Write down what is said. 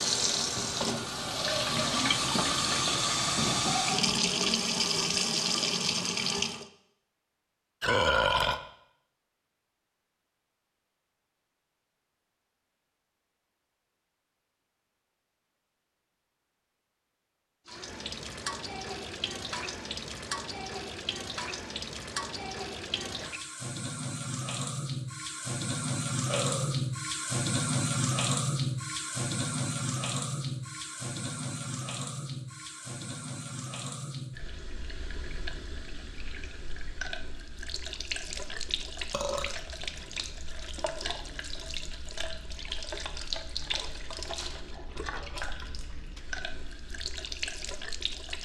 (no speech)